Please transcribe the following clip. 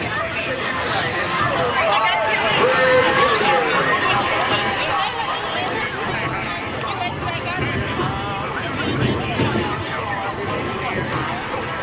(no speech)